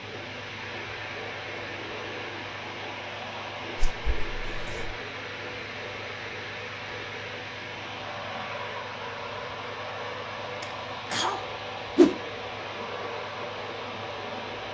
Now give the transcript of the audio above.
(no speech)